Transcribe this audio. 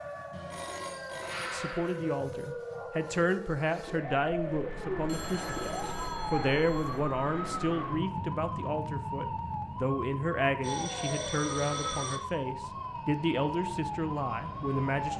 supported the altar, had turned perhaps her dying looks upon the crucifix, for there was one arm still wreathed about the altar foot, though in her agony she had turned round upon her face, did the elder sister lie when the magistrate